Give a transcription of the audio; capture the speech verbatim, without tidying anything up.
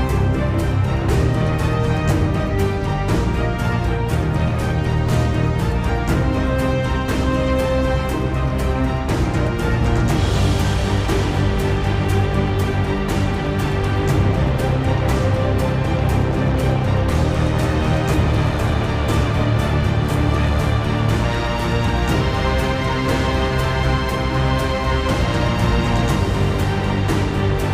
(no speech)